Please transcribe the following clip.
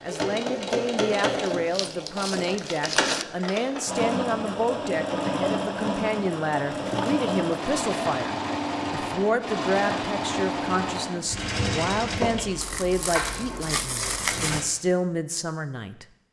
As Lang had gained the after rail of the promenade deck, a man standing on the boat deck at the head of the companion ladder greeted him with pistol fire. Athwart the drab texture of consciousness, wild fancies played like heat lightning in the still midsummer night.